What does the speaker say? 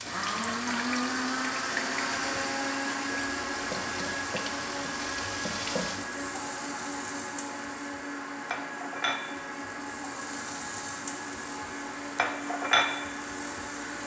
(no speech)